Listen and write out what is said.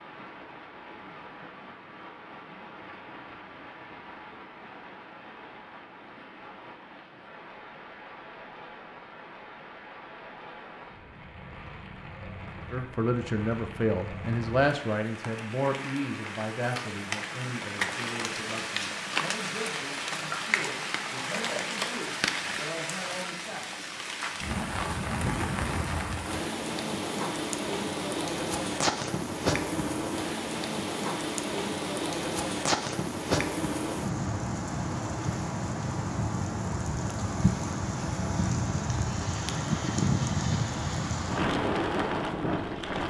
For literature never failed, and his last writings had more ease and vivacity than any of his earlier productions.